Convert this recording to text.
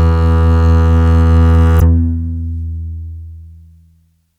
(no speech)